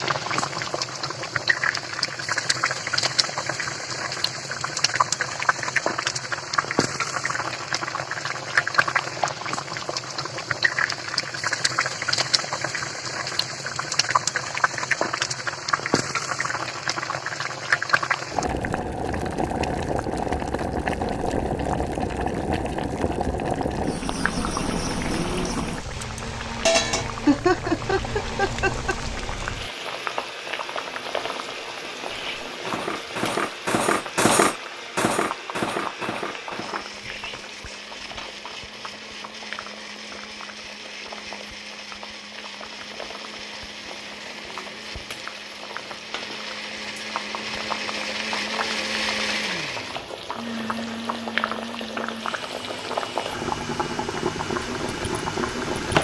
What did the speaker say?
(no speech)